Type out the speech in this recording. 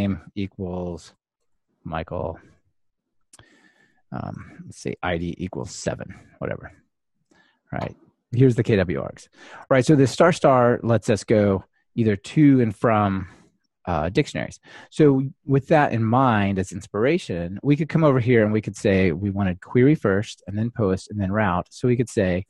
equals Michael. Let's say ID equals 7, whatever. All right. Here's the KW args. All right. So the star lets us go either to and from dictionaries. So with that in mind as inspiration, we could come over here and we could say we wanted query first and then post and then route. So we could say